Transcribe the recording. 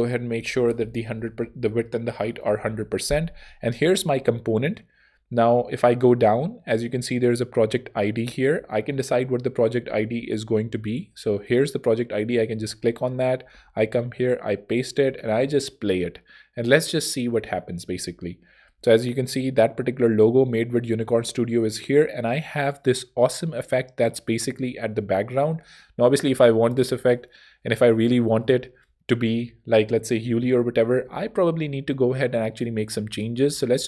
Go ahead and make sure that the width and the height are 100%. And here's my component. Now, if I go down, as you can see, there's a project ID here. I can decide what the project ID is going to be. So here's the project ID. I can just click on that. I come here, I paste it, and I just play it. And let's just see what happens basically. So as you can see, that particular logo made with Unicorn Studio is here, and I have this awesome effect that's basically at the background. Now, obviously, if I want this effect, and if I really want it to be like, let's say, Huli or whatever, I probably need to go ahead and actually make some changes. So let's